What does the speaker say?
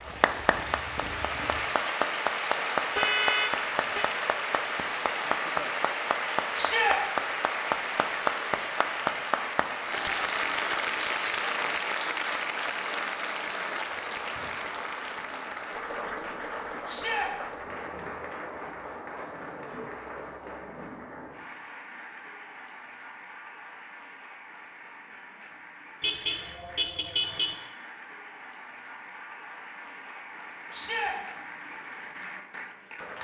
Shift!